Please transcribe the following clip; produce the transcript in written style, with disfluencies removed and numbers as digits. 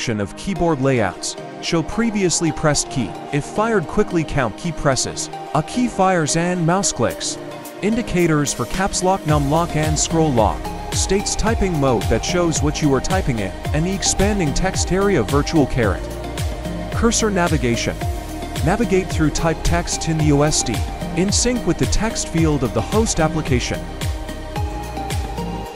of keyboard layouts. Show previously pressed key. If fired, quickly count key presses. A key fires and mouse clicks. Indicators for caps lock, num lock, and scroll lock. States typing mode that shows what you are typing in, and the expanding text area virtual caret. Cursor navigation. Navigate through typed text in the OSD, in sync with the text field of the host application.